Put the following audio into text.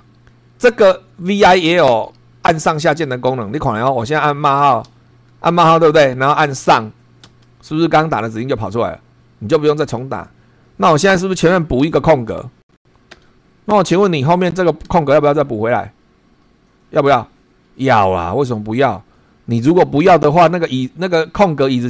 这个 VI 也有按上下键的功能，你看哦，我现在按冒号，按冒号对不对？然后按上，是不是刚刚打的指令就跑出来了？你就不用再重打。那我现在是不是前面补一个空格？那我请问你后面这个空格要不要再补回来？要不要？要啦，为什么不要？你如果不要的话，那个空格椅子